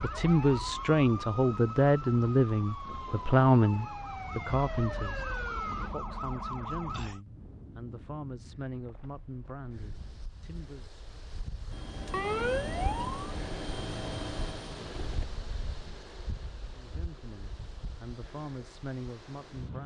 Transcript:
The timbers strain to hold the dead and the living, the ploughmen, the carpenters, the fox-hunting gentlemen, and the farmers smelling of mutton brandy. Timbers... gentlemen, and the farmers smelling of mutton brandy.